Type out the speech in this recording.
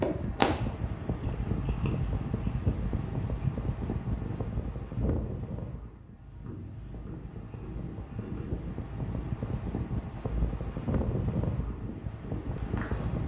(no speech)